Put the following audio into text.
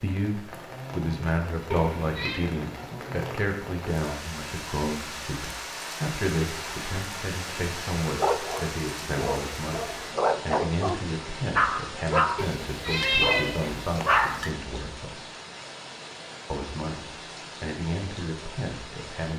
Steve, with his manner of dog-like obedience, got carefully down like a grown sheep. After this, the parents had him chase some wood that he had spent all his money, heading into the tent that hadn't spent his wages with his own sons that seemed worthless. All his money, and heading into the tent that hadn't